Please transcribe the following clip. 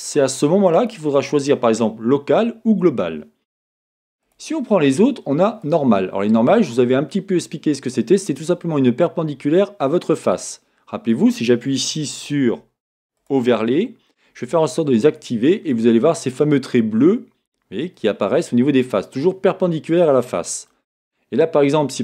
C'est à ce moment-là qu'il faudra choisir par exemple local ou global. Si on prend les autres, on a normal. Alors les normales, je vous avais un petit peu expliqué ce que c'était tout simplement une perpendiculaire à votre face. Rappelez-vous, si j'appuie ici sur overlay, je vais faire en sorte de les activer et vous allez voir ces fameux traits bleus qui apparaissent au niveau des faces, toujours perpendiculaires à la face. Et là par exemple, si